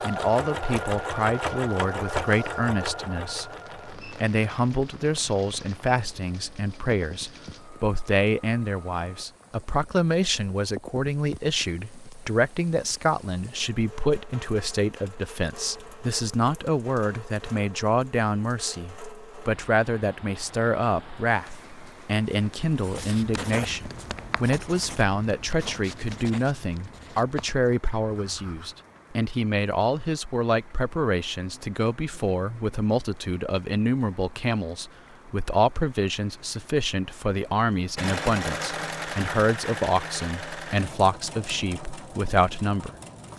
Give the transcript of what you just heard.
And all the people cried to the Lord with great earnestness. And they humbled their souls in fastings and prayers, both they and their wives. A proclamation was accordingly issued, directing that Scotland should be put into a state of defense. This is not a word that may draw down mercy, but rather that may stir up wrath, and enkindle indignation. When it was found that treachery could do nothing, arbitrary power was used, and he made all his warlike preparations to go before with a multitude of innumerable camels, with all provisions sufficient for the armies in abundance, and herds of oxen, and flocks of sheep without number.